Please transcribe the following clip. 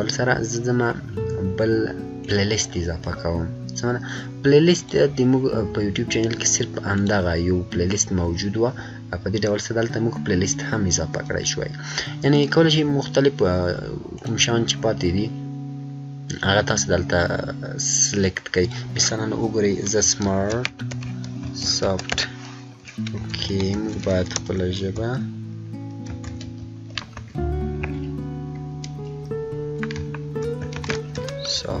بل سره زه ځم بل پلیلیست اضافه کوم. څه پلیلیست د موږ په یوټیوب چینل کې صرف همدغه یو پلیلیست موجود و، په دې ډول څه دلته موږ پلیلیست هم اضافه کړی شوی. یعنی کولی شئ مختلف کوم شیان چې پاتې دي هغه تاسو دلته سلیکټ کړئ. مثلا وګورئ زه سمارټ سافت اوکې موږ باید خپله ژبه soft